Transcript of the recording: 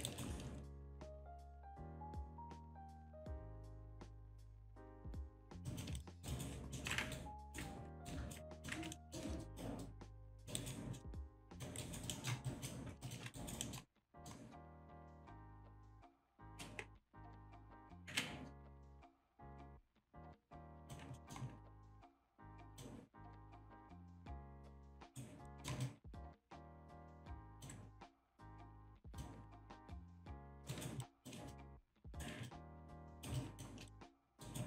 (no speech)